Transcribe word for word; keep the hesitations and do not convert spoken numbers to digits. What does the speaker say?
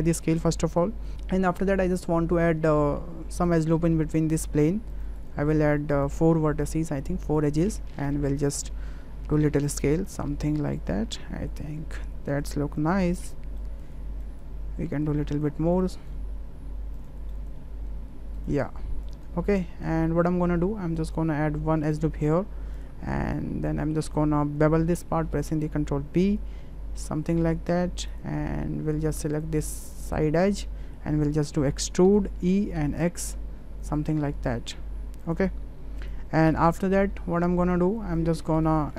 the scale first of all, and after that I just want to add uh, some edge loop in between this plane. I will add uh, four vertices, I think four edges, and we'll just do little scale, something like that. I think that's look nice. We can do a little bit more. Yeah, okay. And what I'm gonna do, I'm just gonna add one edge loop here, and then I'm just gonna bevel this part pressing the control B, something like that, and we'll just select this side edge and we'll just do extrude E and X, something like that. Okay, and after that what I'm gonna do, I'm just gonna